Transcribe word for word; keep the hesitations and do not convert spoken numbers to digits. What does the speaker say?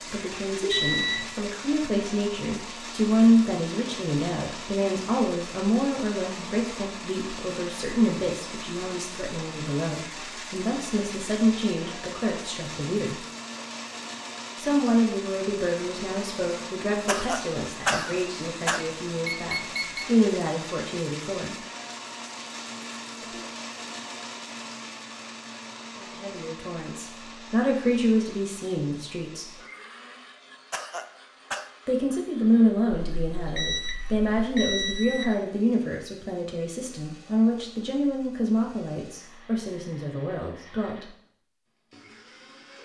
But the transition from a commonplace nature to one that is richly endowed demands always a more or less graceful leap over a certain abyss which yawns threateningly below, and thus must the sudden change of the clerk struck the reader. Some one of the worthy burghers now spoke of the dreadful pestilence that had raged in the country a few years back, meaning that of fourteen eighty-four. Heavier torrents. Not a creature was to be seen in the streets. They considered the moon alone to be inhabited. They imagined it was the real heart of the universe or planetary system, on which the genuine cosmopolites, or citizens of the world, dwelt.